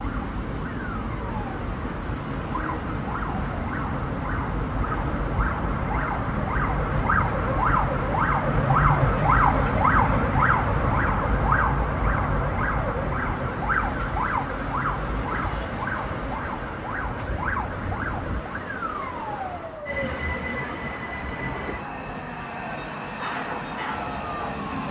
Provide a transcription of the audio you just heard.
(no speech)